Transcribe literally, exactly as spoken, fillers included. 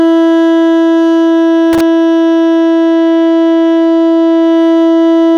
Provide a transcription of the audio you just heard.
(no speech)